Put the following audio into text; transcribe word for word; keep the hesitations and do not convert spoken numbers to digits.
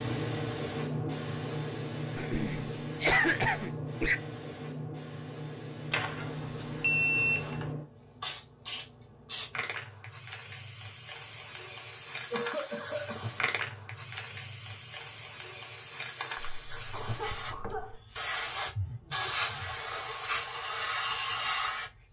(no speech)